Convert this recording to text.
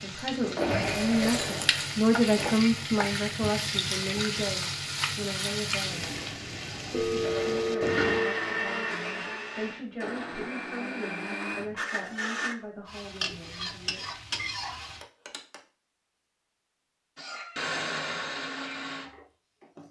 Casual, nor did I come to my recollection for many days when I lay abed. Then she gently put me from the room, and I sat musing by the hall window into it.